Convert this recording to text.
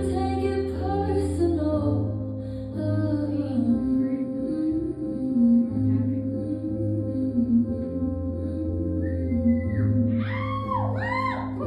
(no speech)